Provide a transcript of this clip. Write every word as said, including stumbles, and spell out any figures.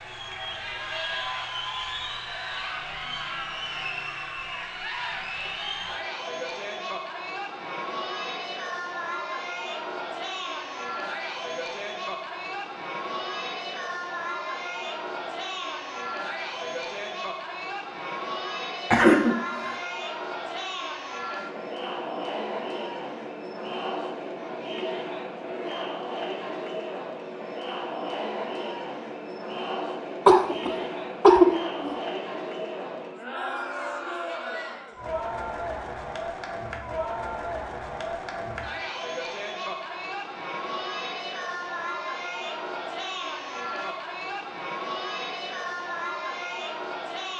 (no speech)